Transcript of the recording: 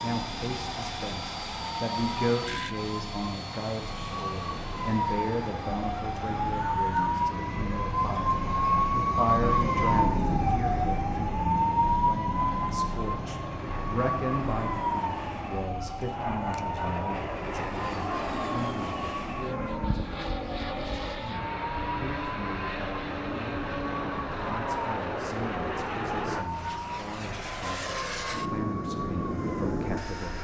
Now face the spell that we go to gaze on a gulf shore, and there the bountiful Trachea brings to the funeral pyre the fiery dragon, fearful fiend in the flame iron scorched, reckoned by the thief, was 50 measures in length, its blade gleaming pure antiquity, its teeth proof made of the real pearl, and its head seeming exquisite song, far exalted, clamors faint from captive earth.